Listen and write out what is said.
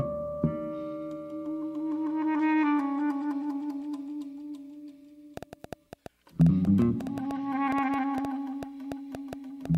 (no speech)